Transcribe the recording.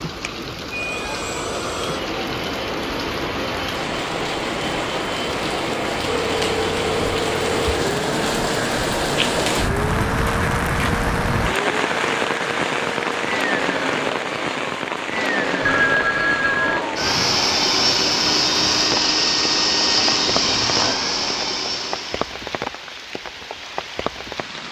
(no speech)